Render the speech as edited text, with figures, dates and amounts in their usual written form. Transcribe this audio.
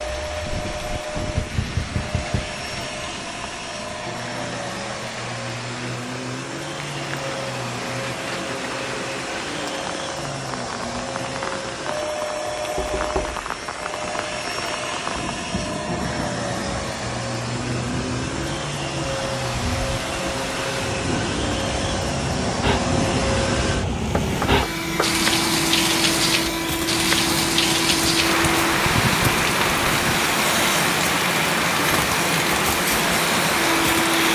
(no speech)